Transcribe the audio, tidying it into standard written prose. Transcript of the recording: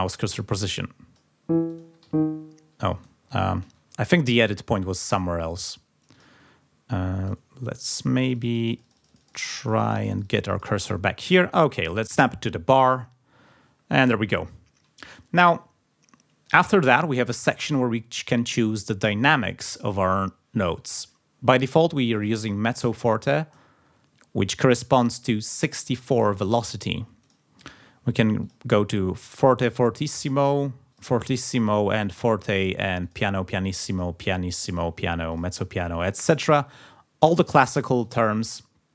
mouse cursor position. Oh, I think the edit point was somewhere else. Let's maybe try and get our cursor back here. Okay, let's snap it to the bar. And there we go. Now, after that, we have a section where we can choose the dynamics of our notes. By default, we are using mezzo forte, which corresponds to 64 velocity. We can go to forte fortissimo, fortissimo, and forte, and piano pianissimo, pianissimo, piano, mezzo piano, etc. All the classical terms